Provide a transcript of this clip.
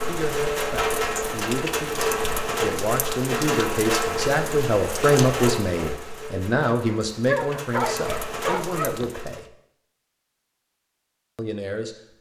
He watched in the Beaver case exactly how a frame-up was made, and now he must make one for himself, and one that would pay. Millionaires